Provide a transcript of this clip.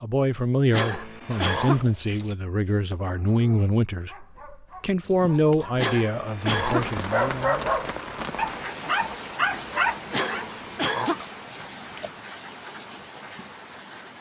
A boy familiar from his infancy with the rigors of our New England winters can form no idea of the impression made on it.